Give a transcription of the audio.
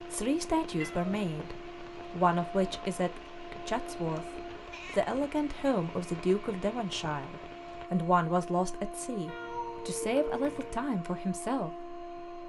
3 statues were made, one of which is at Chatsworth, the elegant home of the Duke of Devonshire, and one was lost at sea, to save a little time for himself.